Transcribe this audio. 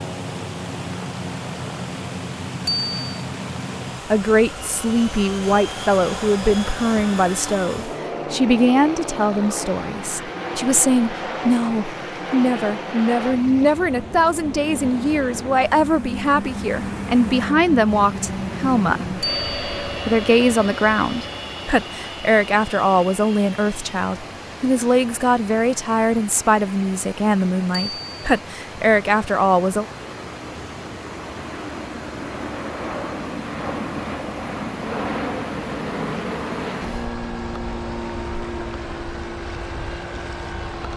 a great sleepy white fellow who had been purring by the stove. She began to tell them stories. She was saying, "No, never, never, never in 1,000 days and years will I ever be happy here." And behind them walked Helma, with her gaze on the ground. But Eric, after all, was only an earth child, and his legs got very tired in spite of the music and the moonlight. But Eric, after all, was